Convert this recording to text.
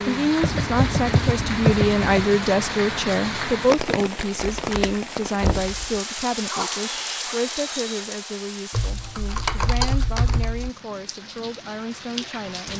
Convenience was not sacrificed to beauty in either desk or chair, but both old pieces, being designed by skilled cabinet makers, were as decorative as they were useful. The grand Wagnerian chorus of curled ironstone china in